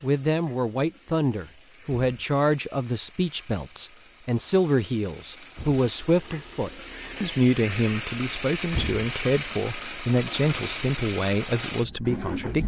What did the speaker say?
With them were White Thun der, who had charge of the speech belts, and Sil ver Heels, who was swift of foot. It was new to him to be spoken to and cared for in that gentle, simple way as it was to be contradicted.